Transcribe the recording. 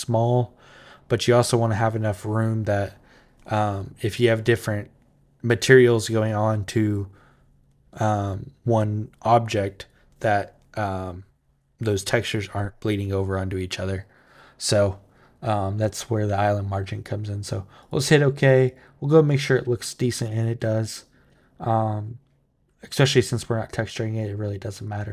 small, but you also want to have enough room that if you have different materials going on to one object, that those textures aren't bleeding over onto each other. So that's where the island margin comes in. So we'll just hit OK. We'll go make sure it looks decent, and it does. Especially since we're not texturing it, it really doesn't matter.